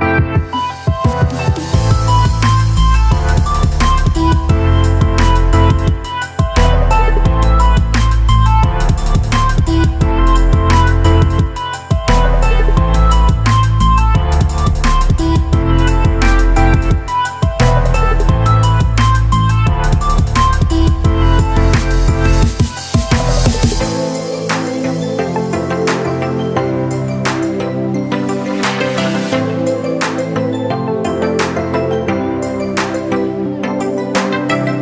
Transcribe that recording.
(no speech)